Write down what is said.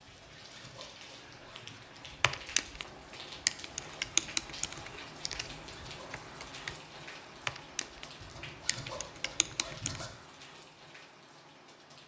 (no speech)